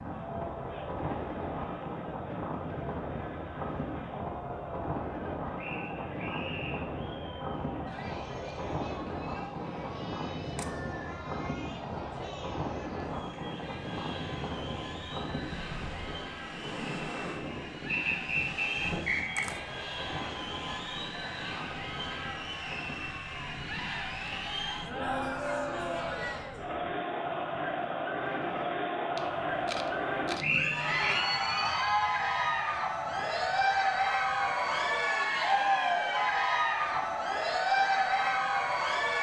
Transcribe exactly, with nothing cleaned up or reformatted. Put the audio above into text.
(no speech)